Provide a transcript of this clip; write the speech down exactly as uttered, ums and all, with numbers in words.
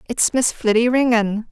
It's Miss Flitty ringin'.